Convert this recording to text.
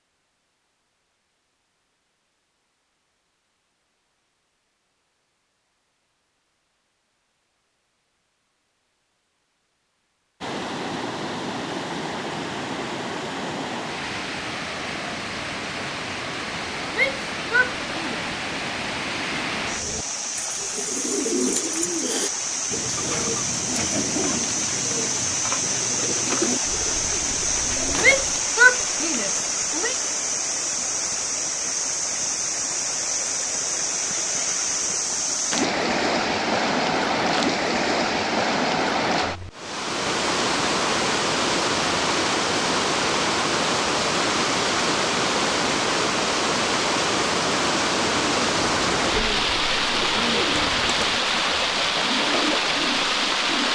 (no speech)